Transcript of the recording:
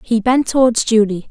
He bent towards Julie.